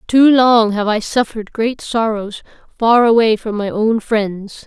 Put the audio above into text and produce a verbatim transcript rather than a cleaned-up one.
Too long have I suffered great sorrows, far away from my own friends.